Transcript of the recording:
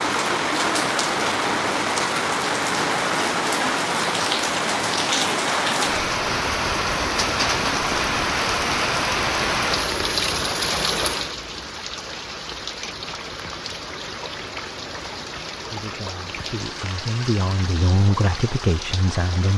Beyond the own gratifications and